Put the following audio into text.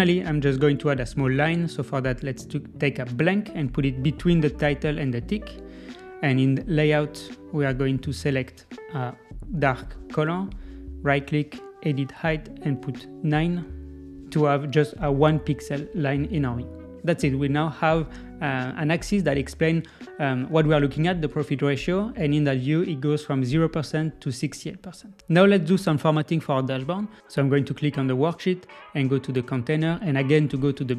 Finally, I'm just going to add a small line. So for that, let's take a blank and put it between the title and the tick. And in layout, we are going to select a dark color, right click, edit height, and put 9 to have just a 1 pixel line in our view. That's it. We now have an axis that explains what we are looking at, the profit ratio, and in that view it goes from 0% to 68%. Now let's do some formatting for our dashboard. So I'm going to click on the worksheet and go to the container, and again to go to the